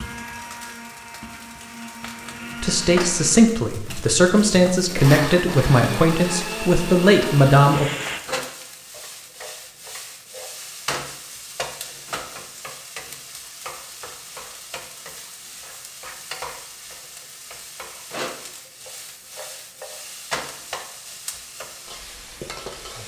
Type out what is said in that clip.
To state succinctly the circumstances connected with my acquaintance with the late Madame